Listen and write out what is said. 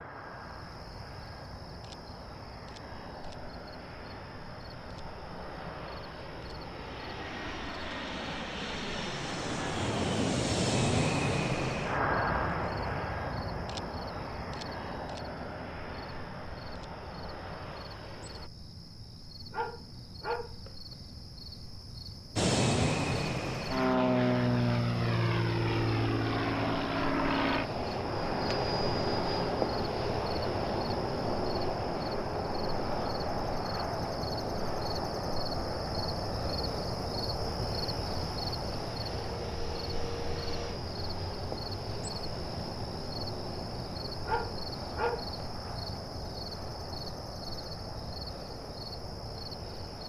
(no speech)